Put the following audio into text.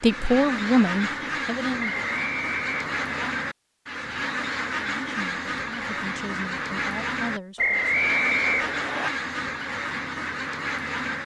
The poor woman evidently chosen to all others.